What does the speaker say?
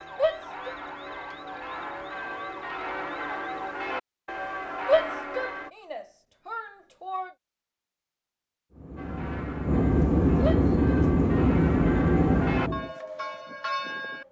Mr. Penis, turn toward...